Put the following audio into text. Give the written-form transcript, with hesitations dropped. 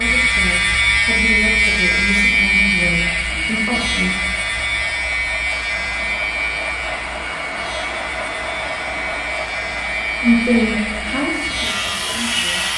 Have you looked at it in this way? Confession. And then, how is it?